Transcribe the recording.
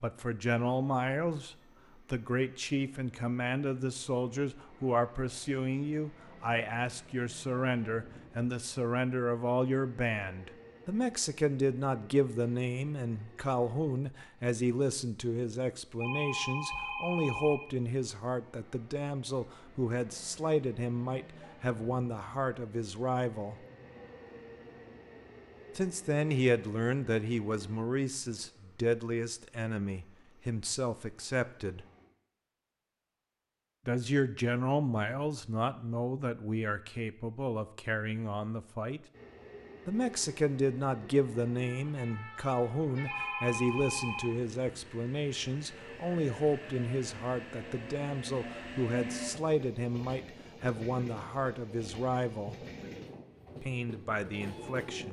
But for General Miles, the great chief and commander of the soldiers who are pursuing you, I ask your surrender and the surrender of all your band." The Mexican did not give the name, and Calhoun, as he listened to his explanations, only hoped in his heart that the damsel who had slighted him might have won the heart of his rival. Since then he had learned that he was Maurice's deadliest enemy, himself excepted. "Does your General Miles not know that we are capable of carrying on the fight?" The Mexican did not give the name, and Calhoun, as he listened to his explanations, only hoped in his heart that the damsel who had slighted him might have won the heart of his rival. Pained by the infliction